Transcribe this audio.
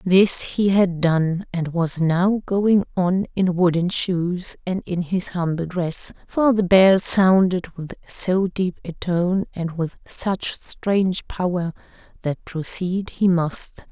This he had done, and was now going on in wooden shoes and in his humble dress, for the bell sounded with so deep a tone and with such strange power that proceed he must.